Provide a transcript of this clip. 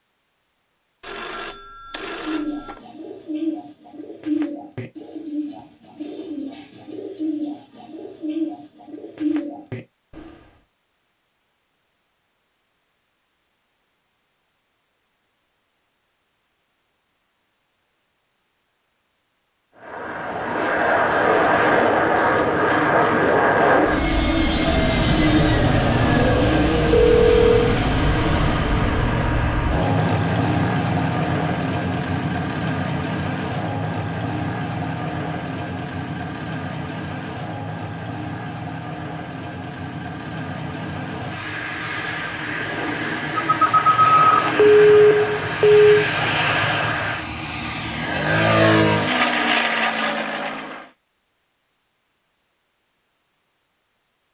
(no speech)